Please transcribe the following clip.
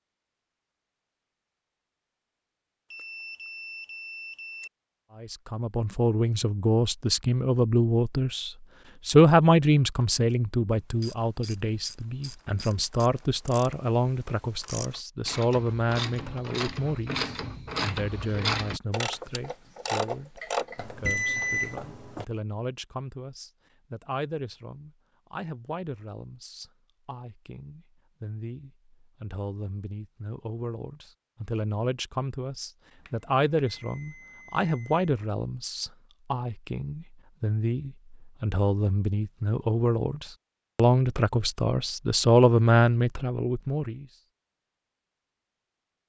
Eyes come upon four wings of ghost to skim over blue waters. So have my dreams come sailing 2 by 2 out of the days to be, and from star to star along the track of stars the soul of a man may travel with more ease, and there the journey lies no more straight forward, but curves to the right, until a knowledge come to us that either is wrong. I have wider realms, I, king, than thee, and hold them beneath no overlords, until a knowledge come to us that either is wrong. I have wider realms, I, king, than thee, and hold them beneath no overlords. Along the track of stars the soul of a man may travel with more ease.